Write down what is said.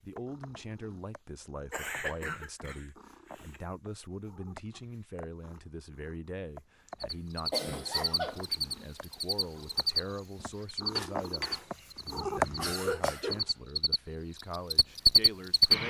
The old enchanter liked this life of quiet and study, and doubtless would have been teaching in Fairyland to this very day, had he not been so unfortunate as to quarrel with the terrible sorcerer Zyda, who was then Lord High Chancellor of the Fairies' College. Jailers prevailed.